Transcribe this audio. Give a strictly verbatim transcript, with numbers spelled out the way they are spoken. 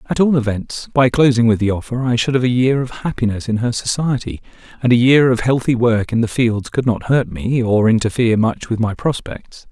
At all events, by closing with the offer, I should have a year of happiness in her society, and a year of healthy work in the fields could not hurt me or interfere much with my prospects.